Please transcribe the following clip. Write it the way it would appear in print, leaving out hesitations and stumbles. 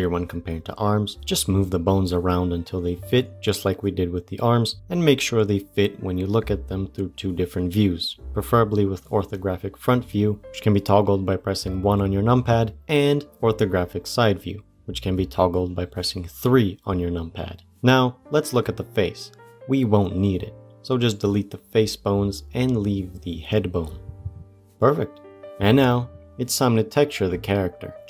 when compared to arms. Just move the bones around until they fit, just like we did with the arms, and make sure they fit when you look at them through 2 different views, preferably with orthographic front view, which can be toggled by pressing 1 on your numpad, and orthographic side view, which can be toggled by pressing 3 on your numpad. Now, let's look at the face. We won't need it, so just delete the face bones and leave the head bone. Perfect. And now, it's time to texture the character.